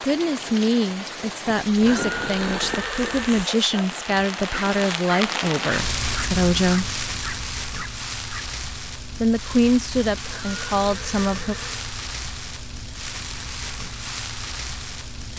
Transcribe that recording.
Goodness me, it's that music thing which the crooked magician scattered the powder of life over, said Ojo. Then the queen stood up and called some of her